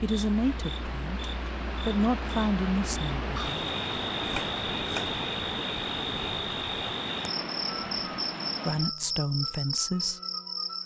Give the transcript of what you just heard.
It is a native plant, but not found in this neighbourhood. Granite stone fences,